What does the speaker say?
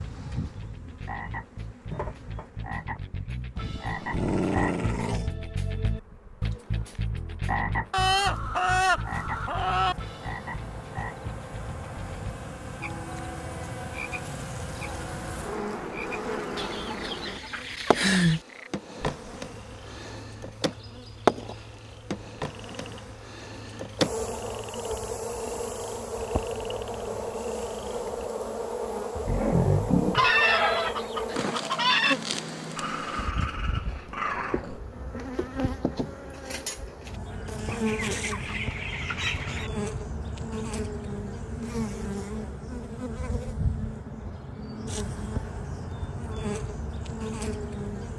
(no speech)